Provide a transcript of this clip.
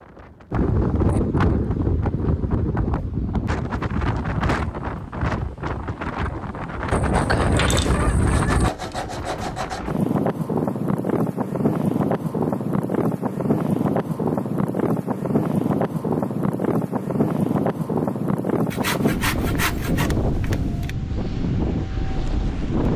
(no speech)